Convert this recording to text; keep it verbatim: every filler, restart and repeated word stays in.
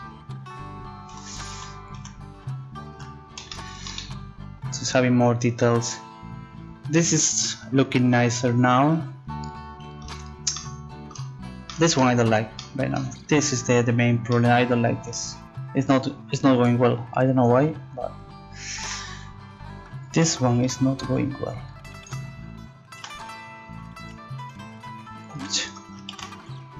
Just having more details. This is looking nicer now. This one I don't like right now. This is the, the main problem. I don't like this. It's not it's not going well. I don't know why, but this one is not going well.